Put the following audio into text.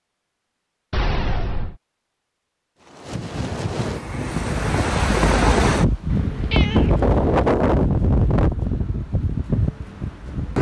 (no speech)